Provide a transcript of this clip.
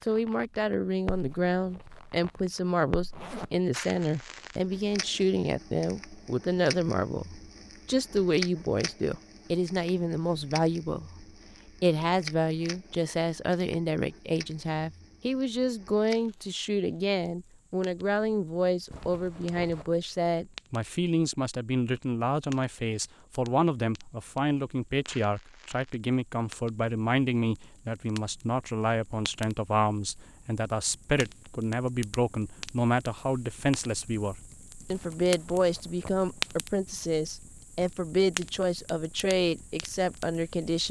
So he marked out a ring on the ground and put some marbles in the center and began shooting at them with another marble, just the way you boys do. It is not even the most valuable. It has value, just as other indirect agents have. He was just going to shoot again when a growling voice over behind a bush said, "My feelings must have been written large on my face, for one of them, a fine-looking patriarch, tried to give me comfort by reminding me that we must not rely upon strength of arms, and that our spirit could never be broken, no matter how defenseless we were." And forbid boys to become apprentices, and forbid the choice of a trade except under conditions